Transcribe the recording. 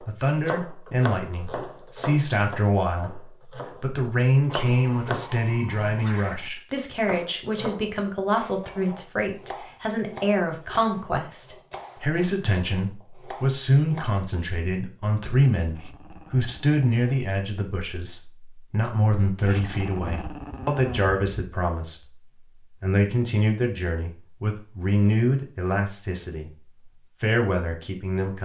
The thunder and lightning ceased after a while, but the rain came with a steady driving rush. This carriage, which has become colossal through its freight, has an air of conquest. Harry's attention was soon concentrated on 3 men who stood near the edge of the bushes, not more than 30 feet away. All that Jarvis had promised, and they continued their journey with renewed elasticity, fair weather keeping them company.